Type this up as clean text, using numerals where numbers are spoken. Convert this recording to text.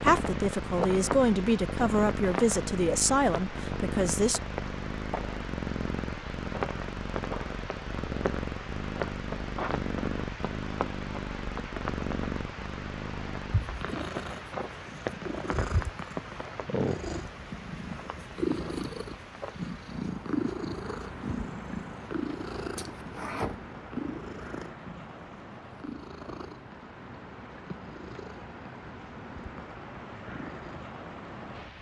Half the difficulty is going to be to cover up your visit to the asylum, because this...